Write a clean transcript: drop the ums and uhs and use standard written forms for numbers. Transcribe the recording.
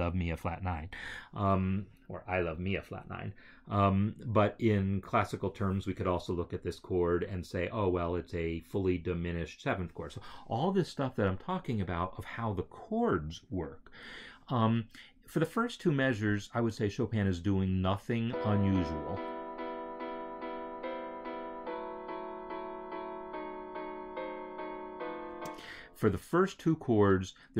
love me a flat 9, or I love me a flat 9. But in classical terms, we could also look at this chord and say, oh, well, it's a fully diminished 7th chord. So all this stuff that I'm talking about of how the chords work. For the first 2 measures, I would say Chopin is doing nothing unusual. For the first 2 chords,